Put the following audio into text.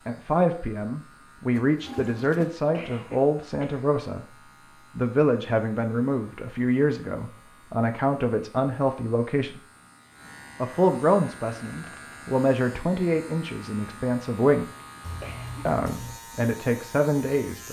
At 5 p.m., we reached the deserted site of Old Santa Rosa, the village having been removed a few years ago on account of its unhealthy location. A full-grown specimen will measure 28 inches in expanse of wing, and it takes 7 days to